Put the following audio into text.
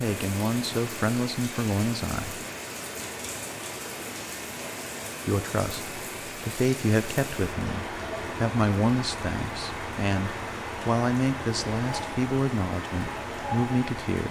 taken one so friendless and forlorn as I. Your trust, the faith you have kept with me, have my warmest thanks, and, while I make this last feeble acknowledgment, move me to tears.